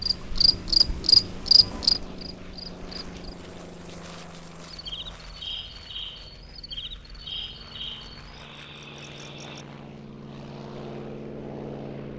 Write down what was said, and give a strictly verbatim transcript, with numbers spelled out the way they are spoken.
(no speech)